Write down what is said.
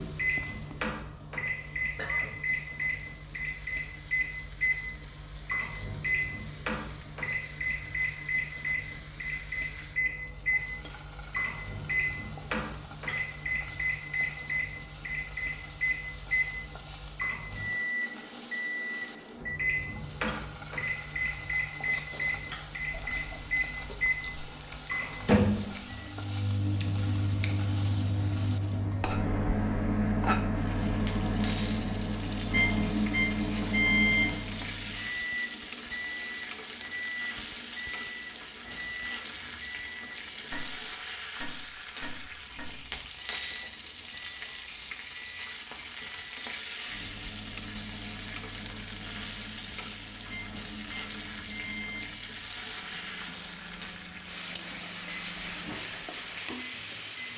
(no speech)